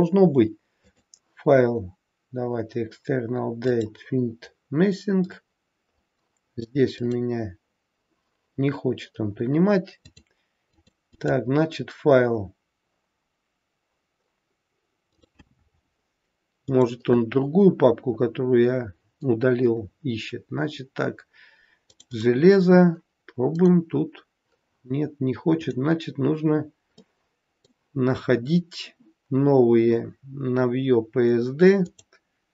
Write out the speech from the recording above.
должно быть. Файл, давайте external date find missing. Здесь у меня не хочет он принимать. Так, значит, файл. Может, он другую папку, которую я удалил, ищет. Значит, так, железо. Пробуем тут. Нет, не хочет. Значит, нужно находить новые навье PSD.